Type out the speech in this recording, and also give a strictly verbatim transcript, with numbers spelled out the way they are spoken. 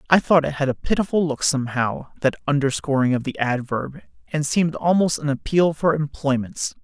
I thought it had a pitiful look somehow, that underscoring of the adverb, and seemed almost an appeal for employments.